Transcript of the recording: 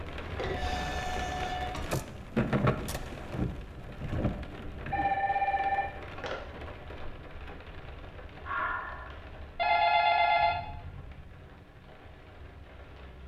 (no speech)